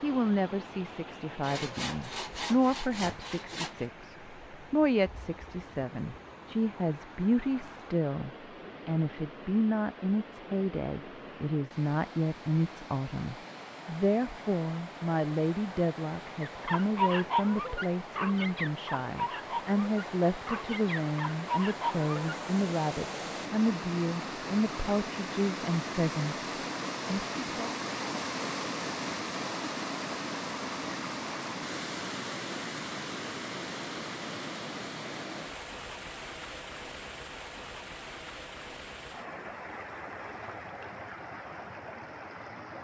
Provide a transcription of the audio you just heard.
He will never see 65 again, nor perhaps 66, nor yet 67. She has beauty still, and if it be not in its heyday, it is not yet in its autumn. Therefore my Lady Dedlock has come away from the place in Lincolnshire, and has left it to the rain, and the crows, and the rabbits, and the deer, and the partridges and pheasants. And she talks